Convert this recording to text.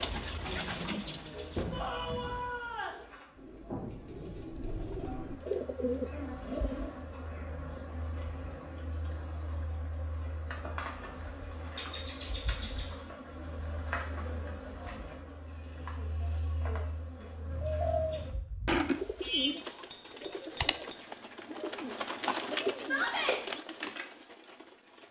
(no speech)